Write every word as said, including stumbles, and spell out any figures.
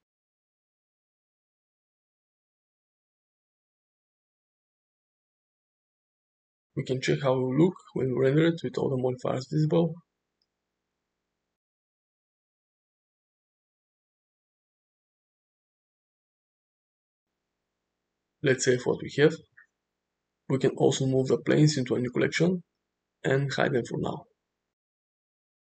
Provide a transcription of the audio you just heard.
We can check how it will look when we render it with all the modifiers visible. Let's save what we have. We can also move the planes into a new collection and hide them for now.